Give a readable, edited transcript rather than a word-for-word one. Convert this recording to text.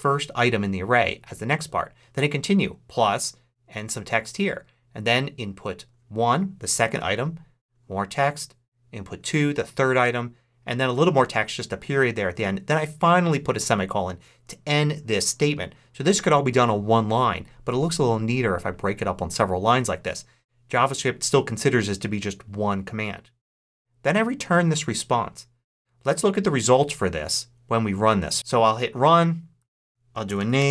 first item in the array as the next part. Then hit continue plus and some text here. And then input 1, the second item, more text, input 2, the third item, and then a little more text, just a period there at the end. Then I finally put a semicolon to end this statement. So this could all be done on one line, but it looks a little neater if I break it up on several lines like this. JavaScript still considers this to be just one command. Then I return this response. Let's look at the results for this when we run this. So I'll hit run. I'll do a name.